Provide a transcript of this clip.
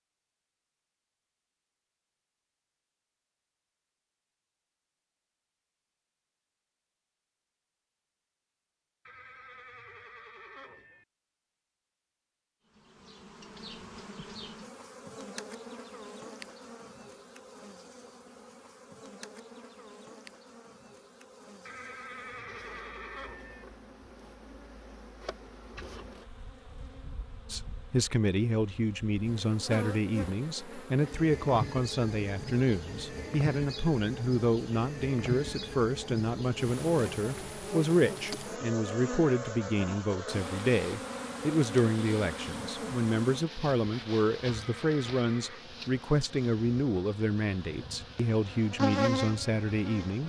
His committee held huge meetings on Saturday evenings and at 3 o'clock on Sunday afternoons. He had an opponent who, though not dangerous at first and not much of an orator, was rich and was reported to be gaining votes every day. It was during the elections, when members of Parliament were, as the phrase runs, requesting a renewal of their mandates. He held huge meetings on Saturday evening